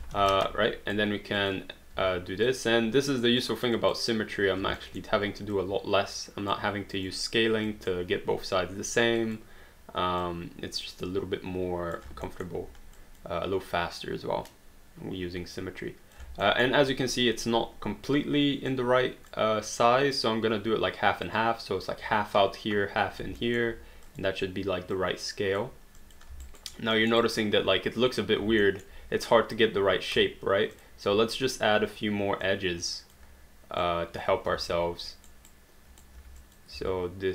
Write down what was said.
right? And then we can do this, and this is the useful thing about symmetry. I'm actually having to do a lot less. I'm not having to use scaling to get both sides the same. It's just a little bit more comfortable, a little faster as well using symmetry. And as you can see, it's not completely in the right size, so I'm gonna do it like half and half. So it's like half out here, half in here, and that should be like the right scale. Now you're noticing that like it looks a bit weird. It's hard to get the right shape, right? So let's just add a few more edges to help ourselves. So